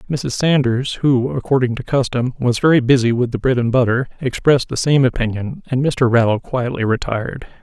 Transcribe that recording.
Mrs. Sanders, who, according to custom, was very busy with the bread and butter, expressed the same opinion, and Mr. Rattle quietly retired.